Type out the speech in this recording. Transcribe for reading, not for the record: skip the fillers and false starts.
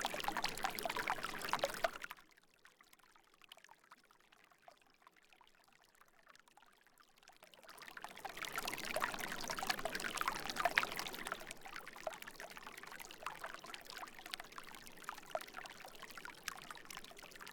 (no speech)